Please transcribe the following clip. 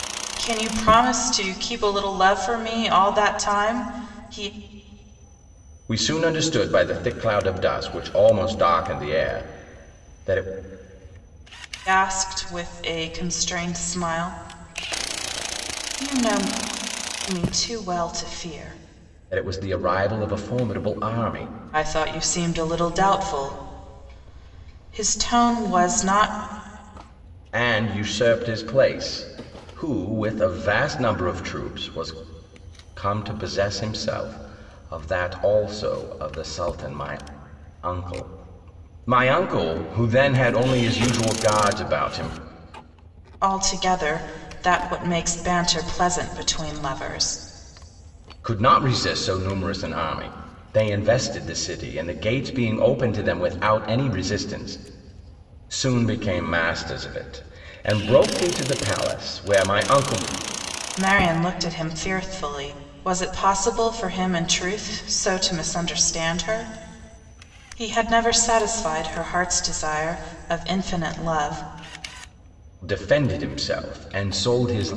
Can you promise to keep a little love for me all that time? We soon understood by the thick cloud of dust which almost darkened the air that it asked with a constrained smile. You know me too well to fear. That it was the arrival of a formidable army. I thought you seemed a little doubtful. His tone was not... And usurped his place, who, with a vast number of troops, was come to possess himself of that also of the Sultan, my uncle. My uncle, who then had only his usual guards about him. Altogether, that what makes banter pleasant between lovers. Could not resist so numerous an army. They invested the city, and the gates being opened to them without any resistance, soon became masters of it, and broke into the palace, where my uncle... Marion looked at him fearfully. Was it possible for him, in truth, so to misunderstand her? He had never satisfied her heart's desire of infinite love. Defended himself, and sold his